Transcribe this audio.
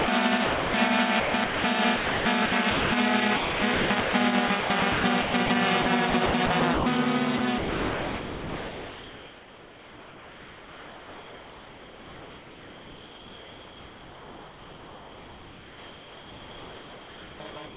(no speech)